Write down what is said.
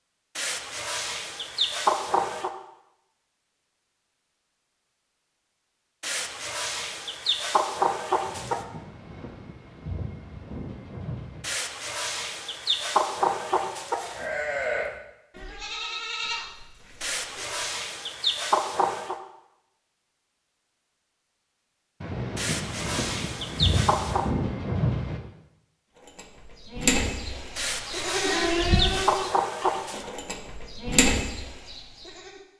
(no speech)